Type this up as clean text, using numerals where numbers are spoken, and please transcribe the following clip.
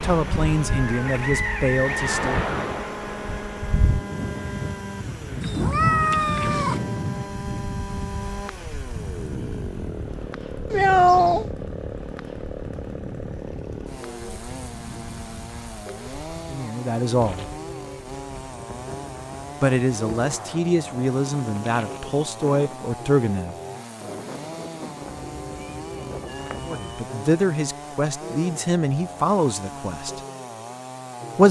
Tell a Plains Indian that he has failed to stay. That is all. But it is a less tedious realism than that of Tolstoy or Turgenev. But thither his quest leads him, and he follows the quest.